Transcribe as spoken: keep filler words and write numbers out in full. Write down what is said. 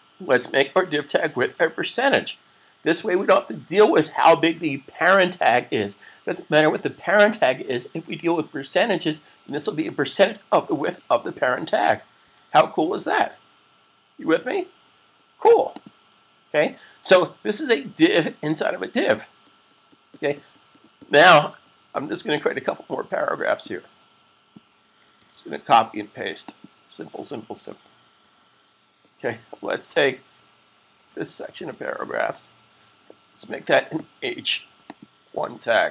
Let's make our div tag with a percentage. This way we don't have to deal with how big the parent tag is. It doesn't matter what the parent tag is. If we deal with percentages, then this will be a percentage of the width of the parent tag. How cool is that? You with me? Cool. Okay, so this is a div inside of a div. Okay, now I'm just going to create a couple more paragraphs here. Just going to copy and paste. Simple, simple, simple. Okay, let's take this section of paragraphs. Let's make that an H one tag.